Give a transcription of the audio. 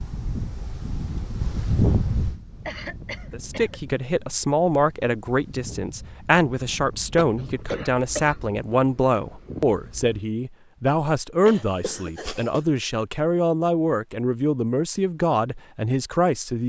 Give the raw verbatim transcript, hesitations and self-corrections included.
With a stick he could hit a small mark at a great distance, and with a sharp stone he could cut down a sapling at one blow. "For," said he, "thou hast earned thy sleep, and others shall carry on thy work and reveal the mercy of God and his Christ to thee."